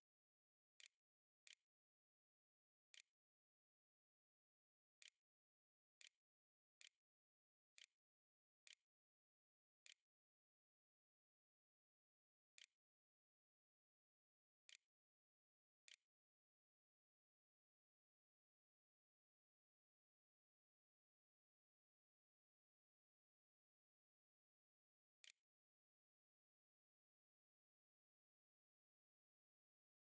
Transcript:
(no speech)